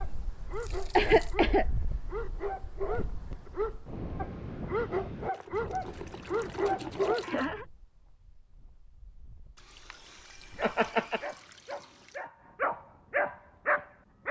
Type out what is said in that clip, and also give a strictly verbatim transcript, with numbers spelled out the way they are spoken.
(no speech)